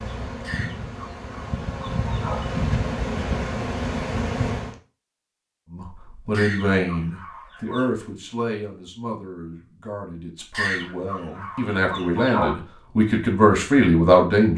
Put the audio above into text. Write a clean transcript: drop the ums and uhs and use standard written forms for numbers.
But in vain. The earth which lay on his mother guarded its prey well. Even after we landed, we could converse freely without danger.